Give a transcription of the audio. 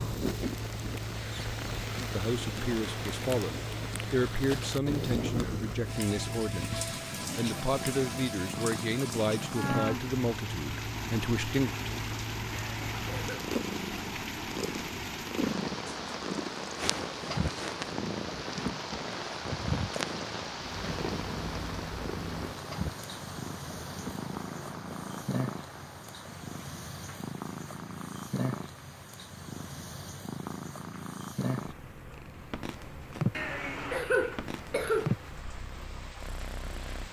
The house of Pyrrhus was fallen, there appeared some intention of rejecting this ordinance, and the popular leaders were again obliged to apply to the multitude and to extinguish it.